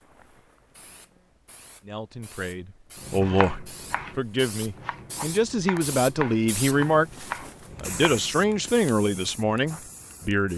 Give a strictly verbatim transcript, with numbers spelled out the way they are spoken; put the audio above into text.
knelt and prayed, "Oh Lord, forgive me." And just as he was about to leave, he remarked, "I did a strange thing early this morning." Bearded.